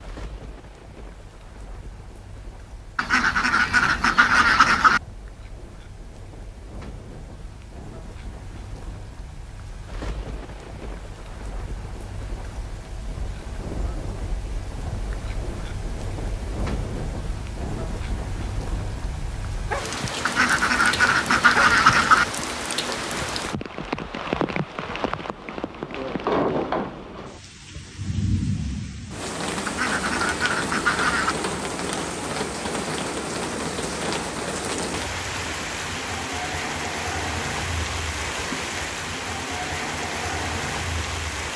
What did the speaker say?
(no speech)